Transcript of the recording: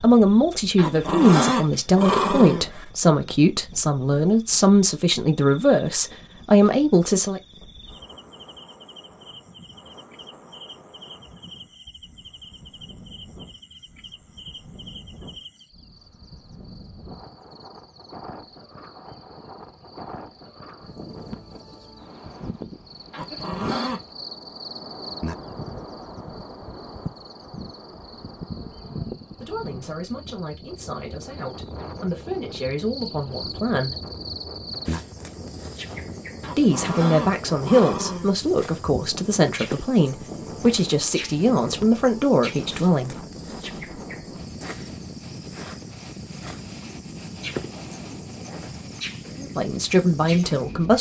among a multitude of opinions upon this delicate point, some acute, some learned, some sufficiently the reverse, I am able to select... The dwellings are as much alike inside as out, and the furniture is all upon one plan. These, having their backs on the hills, must look, of course, to the centre of the plain, which is just 60 yards from the front door of each dwelling. Planes driven by internal combustion